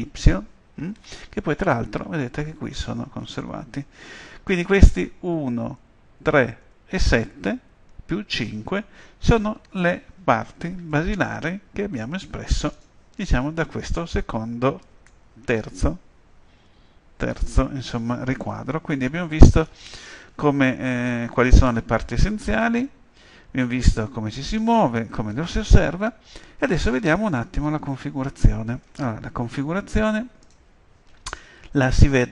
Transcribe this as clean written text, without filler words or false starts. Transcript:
che poi tra l'altro vedete che qui sono conservati. Quindi questi 1, 3 e 7 più 5 sono le parti basilari che abbiamo espresso, diciamo, da questo secondo terzo insomma riquadro. Quindi abbiamo visto come, quali sono le parti essenziali, abbiamo visto come ci si muove, come lo si osserva, e adesso vediamo un attimo la configurazione. Allora, la configurazione la si vede